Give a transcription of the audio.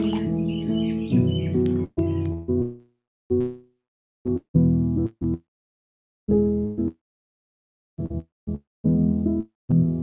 (no speech)